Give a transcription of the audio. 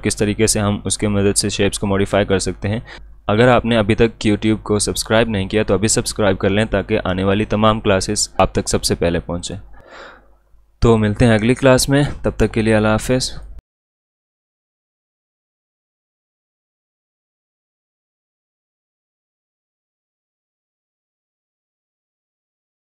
किस तरीके से हम उसके मदद से शेप्स को मॉडिफाई कर सकते हैं। अगर आपने अभी तक YouTube को सब्सक्राइब नहीं किया तो अभी सब्सक्राइब कर लें ताकि आने वाली तमाम क्लासेस आप तक सबसे पहले पहुँचें। तो मिलते हैं अगली क्लास में, तब तक के लिए अल्लाह हाफ़िज़।